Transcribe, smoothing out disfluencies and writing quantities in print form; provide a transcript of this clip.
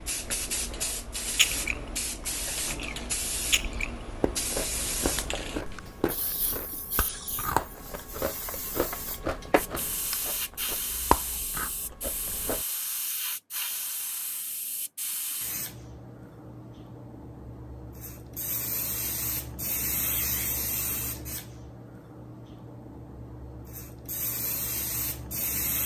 (no speech)